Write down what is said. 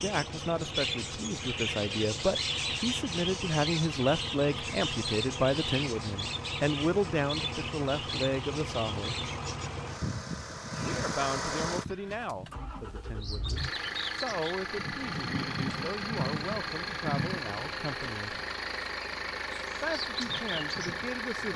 Jack was not especially pleased with this idea, but he submitted to having his left leg amputated by the Tin Woodman, and whittled down to fit the left leg of the Sawhorse. "We are bound to the Emerald City now," said the Tin Woodman. "So, if it pleases you to do so, you are welcome to travel in our company. Fast as you can to the gate of the city